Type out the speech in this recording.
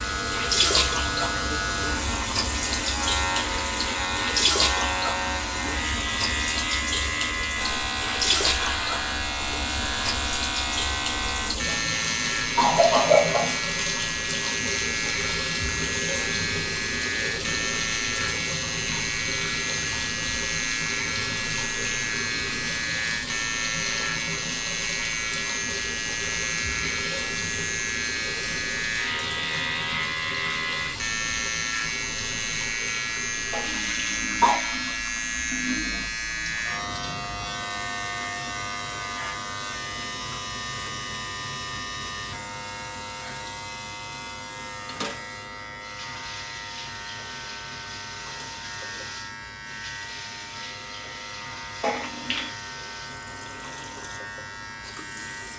(no speech)